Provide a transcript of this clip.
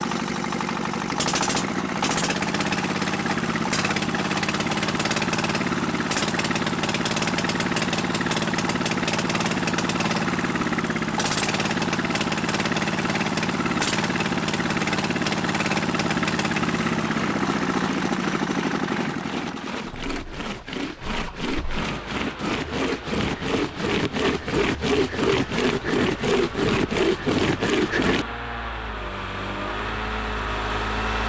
(no speech)